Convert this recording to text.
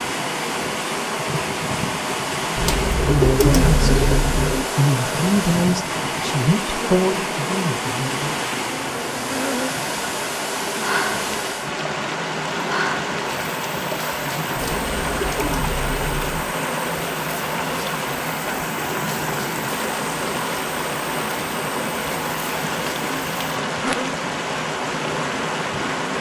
In a few days, she went to court again.